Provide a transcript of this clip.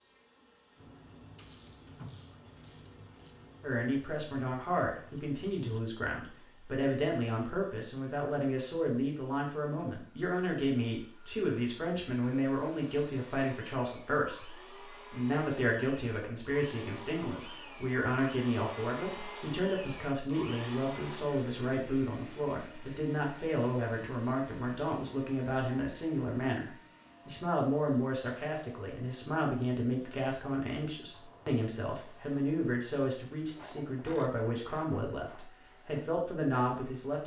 Ernie pressed Mordaunt hard, who continued to lose ground, but evidently on purpose and without letting his sword leave the line for a moment. "Your Honor gave me 2 of these Frenchmen when they were only guilty of fighting for Charles I. Now that they are guilty of a conspiracy against England, will Your Honor give me all 4 of them?" He turned up his cuffs neatly and rubbed the sole of his right boot on the floor, but did not fail, however, to remark that Mordaunt was looking about him in a singular manner. He smiled more and more sarcastically, and his smile began to make the Gascon anxious. He himself had maneuvered so as to reach the secret door by which Cromwell had left, had felt for the knob with his left